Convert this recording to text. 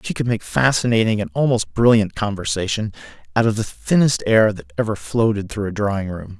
She could make fascinating and almost brilliant conversation out of the thinnest air that ever floated through a drawing room.